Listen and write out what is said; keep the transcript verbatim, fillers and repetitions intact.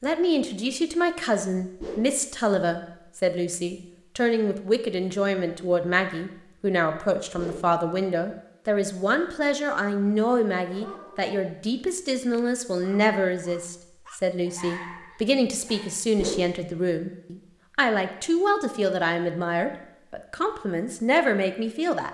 "Let me introduce you to my cousin, Miss Tulliver," said Lucy, turning with wicked enjoyment toward Maggie, who now approached from the farther window. "There is one pleasure I know, Maggie, that your deepest dismalness will never resist," said Lucy, beginning to speak as soon as she entered the room. "I like too well to feel that I am admired, but compliments never make me feel that.